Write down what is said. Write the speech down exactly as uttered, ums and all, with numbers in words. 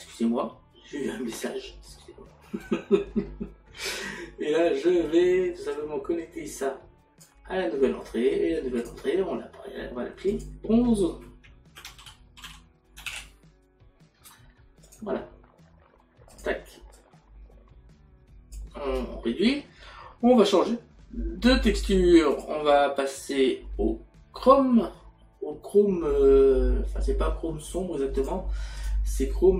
Excusez-moi, j'ai eu un message. Excusez-moi. Et là, je vais tout simplement connecter ça à la nouvelle entrée. Et la nouvelle entrée, on va l'appeler onze. Voilà. Tac. On réduit. On va changer de texture. On va passer au chrome. Au chrome, euh, enfin c'est pas chrome sombre exactement. C'est chrome